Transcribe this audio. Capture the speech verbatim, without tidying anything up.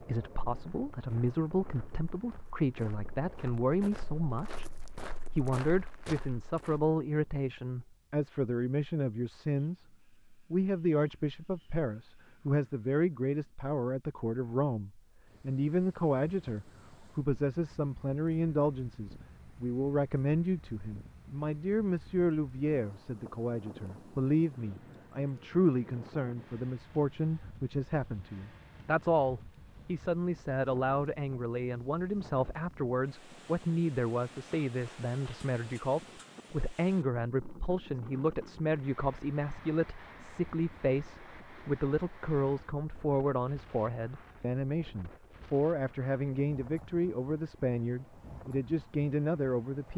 Is it possible that a miserable, contemptible creature like that can worry me so much? He wondered with insufferable irritation. As for the remission of your sins, we have the Archbishop of Paris, who has the very greatest power at the court of Rome, and even the coadjutor, who possesses some plenary indulgences. We will recommend you to him. My dear Monsieur Louvière, said the coadjutor, believe me, I am truly concerned for the misfortune which has happened to you. That's all, he suddenly said aloud angrily, and wondered himself afterwards what need there was to say this then to Smerdjakov. With anger and repulsion he looked at Smerdjakov's emasculate, sickly face, with the little curls combed forward on his forehead. Animation, for after having gained a victory over the Spaniard, it had just gained another over the people.